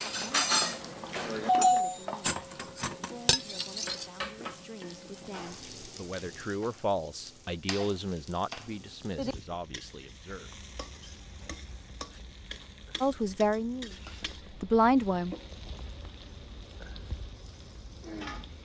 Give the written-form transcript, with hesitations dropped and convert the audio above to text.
But whether true or false, idealism is not to be dismissed as obviously absurd. The world was very new. The blind one